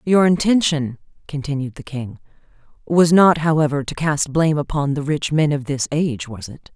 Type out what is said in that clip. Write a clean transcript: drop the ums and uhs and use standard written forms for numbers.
"Your intention," continued the king, "was not, however, to cast blame upon the rich men of this age, was it?